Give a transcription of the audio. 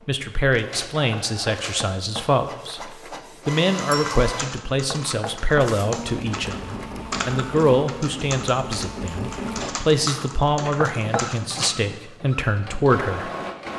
Mr. Perry explains this exercise as follows. The men are requested to place themselves parallel to each other, and the girl, who stands opposite them, places the palm of her hand against the stake and turns toward her.